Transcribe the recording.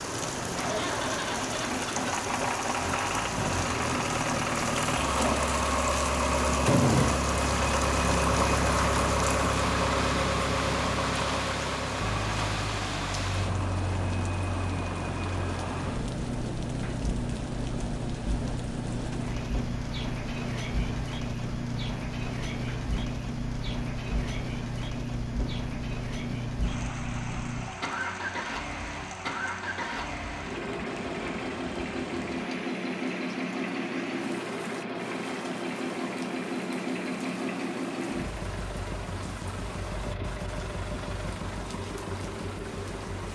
(no speech)